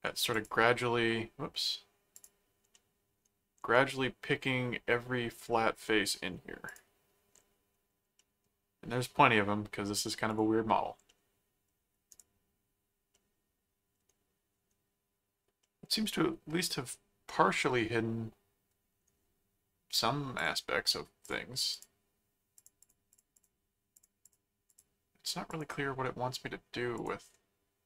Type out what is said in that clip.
at sort of gradually, gradually picking every flat face in here. And there's plenty of them because this is kind of a weird model. It seems to at least have partially hidden some aspects of things. It's not really clear what it wants me to do with